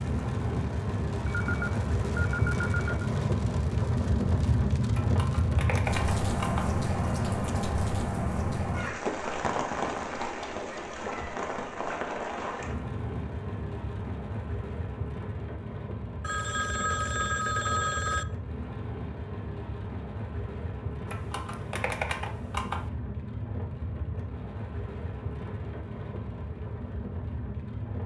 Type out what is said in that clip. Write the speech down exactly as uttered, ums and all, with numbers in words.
(no speech)